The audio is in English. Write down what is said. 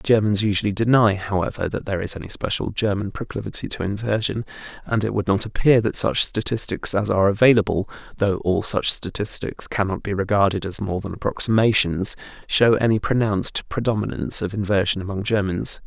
Germans usually deny, however, that there is any special German proclivity to inversion, and it would not appear that such statistics as are available, though all such statistics cannot be regarded as more than approximations, show any pronounced predominance of inversion among Germans.